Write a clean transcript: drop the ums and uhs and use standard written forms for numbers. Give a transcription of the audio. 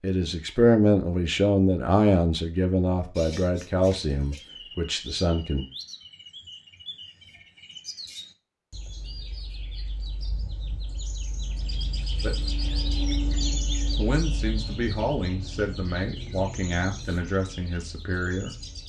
It is experimentally shown that ions are given off by dried calcium, which the sun can... But the wind seems to be hauling, said the mate, walking aft and addressing his superior.